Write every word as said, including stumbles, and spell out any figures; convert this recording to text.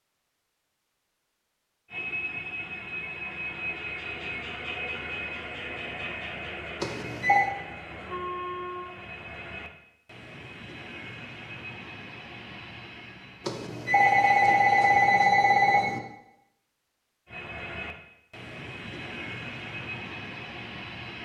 (no speech)